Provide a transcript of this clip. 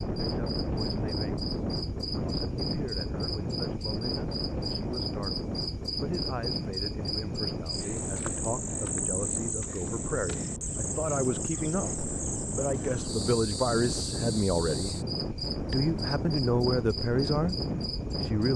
picked up the poison they baked. Opposite he peered at her with such loneliness that she was startled, but his eyes faded into impersonality as he talked of the jealousies of Gopher Prairie. I thought I was keeping up, but I guess the village virus had me already. Do you happen to know where the Perrys are? She really